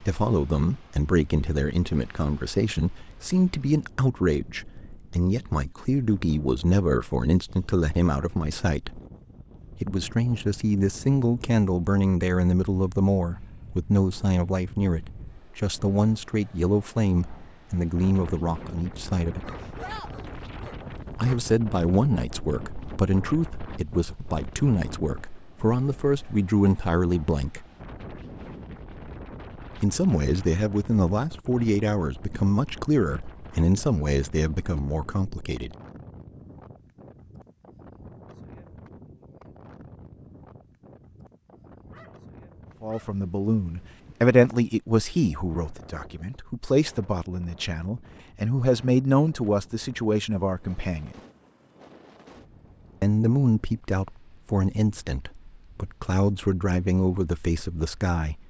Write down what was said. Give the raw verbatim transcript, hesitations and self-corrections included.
To follow them and break into their intimate conversation seemed to be an outrage, and yet my clear duty was never for an instant to let him out of my sight. It was strange to see this single candle burning there in the middle of the moor, with no sign of life near it, just the one straight yellow flame and the gleam of the rock on each side of it. I have said by one night's work, but in truth it was by two nights' work, for on the first we drew entirely blank. In some ways they have within the last forty-eight hours become much clearer, and in some ways they have become more complicated. Fall from the balloon. Evidently it was he who wrote the document, who placed the bottle in the channel, and who has made known to us the situation of our companion. And the moon peeped out for an instant, but clouds were driving over the face of the sky,